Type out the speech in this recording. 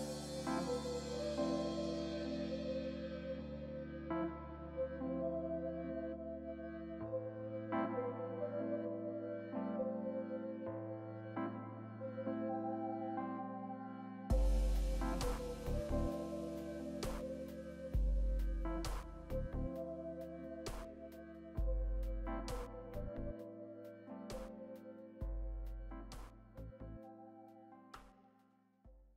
(no speech)